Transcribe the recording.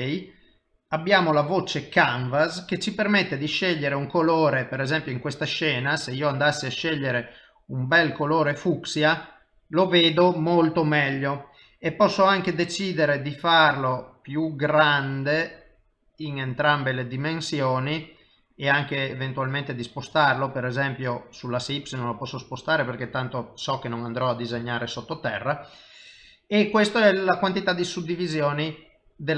abbiamo la voce Canvas che ci permette di scegliere un colore. Per esempio in questa scena, se io andassi a scegliere un bel colore fucsia, lo vedo molto meglio, e posso anche decidere di farlo più grande in entrambe le dimensioni e anche eventualmente di spostarlo. Per esempio sull'asse Y lo posso spostare perché tanto so che non andrò a disegnare sottoterra, e questa è la quantità di suddivisioni